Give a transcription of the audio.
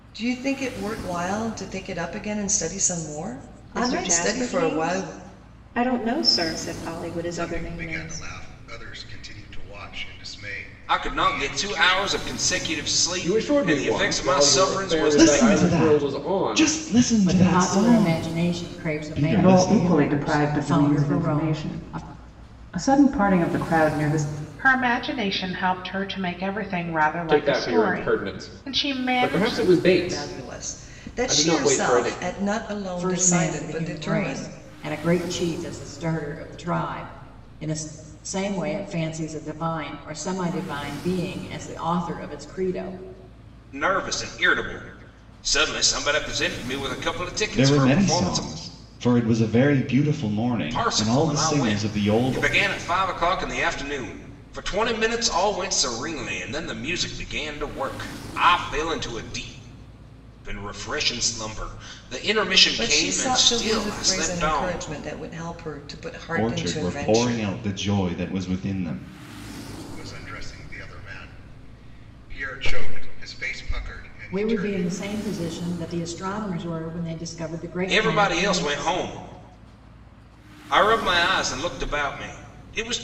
Do you think it worthwhile to take it up again and study some more? I might study for a while. I don't know, sir, said Polly with his other name. Others continued to watch in dismay. I could not get 2 hours of consecutive sleep, and the effects of my sufferings was listen to that. Just listen to that. The popular imagination craves a man. They're all equally deprived of the means of information. A sudden parting of the crowd near this. Her imagination helped her to make everything rather like a story, and she managed. But perhaps it was Bates. That she herself had not alone decided but determined. And a great chief as the starter of the tribe. In the same way it fancies a divine or semi-divine being as the author of its credo. Nervous and irritable. Suddenly somebody presented me with a couple of tickets for a performance. For it was a very beautiful morning, and all the singers of the old... It began at 5 o'clock in the afternoon. For 20 minutes all went serenely, and then the music began to work. I fell into a deep and refreshing slumber. The intermission came, and still I slept on. Encouragement that would help her to put heart into adventure. Were pouring out the joy that was within them. Was undressing the other man. Pierre choked, his face puckered. We would be in the same position that the astronomers were when they discovered the great... Everybody else went home. I rubbed my eyes and looked about me. It was